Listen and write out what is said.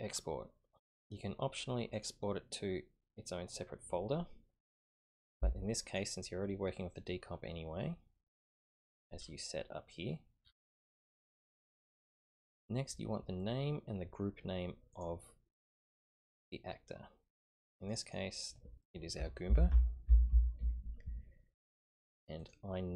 export. You can optionally export it to its own separate folder, but in this case, since you're already working with the decomp anyway, as you set up here, next you want the name and the group name of the actor. In this case, it is our Goomba, and I